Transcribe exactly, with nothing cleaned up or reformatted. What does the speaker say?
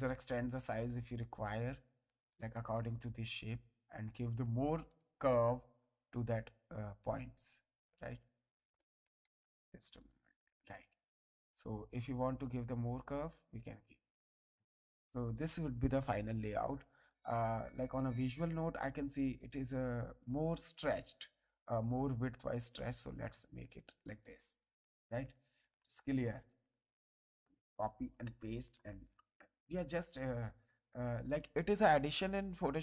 or extend the size if you require, like according to this shape, and give the more curve to that uh, points, right? Just a moment, right? So if you want to give the more curve, we can give. So this would be the final layout. Uh, like on a visual note, I can see it is a uh, more stretched, uh, more width-wise stretched. So let's make it like this, right? It's clear. Copy and paste, and we are just uh, uh, like it is an addition in Photoshop.